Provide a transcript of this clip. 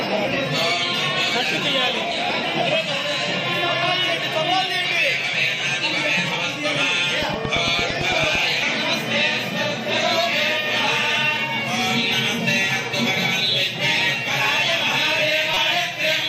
(no speech)